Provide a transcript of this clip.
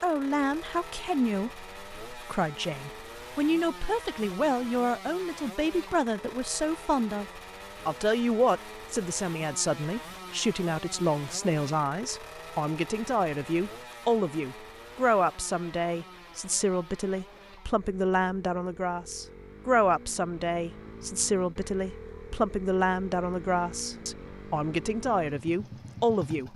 "Oh, Lamb, how can you?" cried Jane, "when you know perfectly well you're our own little baby brother that we're so fond of." "I'll tell you what," said the Psammead suddenly, shooting out its long snail's eyes. "I'm getting tired of you, all of you." "Grow up some day," said Cyril bitterly, plumping the lamb down on the grass. "Grow up some day," said Cyril bitterly, plumping the lamb down on the grass. "I'm getting tired of you, all of you."